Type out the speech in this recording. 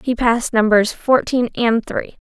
He passed numbers 14 and 3.